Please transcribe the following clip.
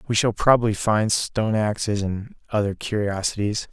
We shall probably find stone axes and other curiosities.